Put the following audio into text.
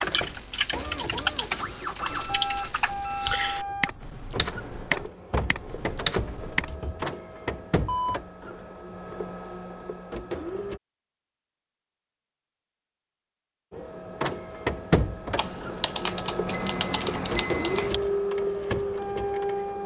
(no speech)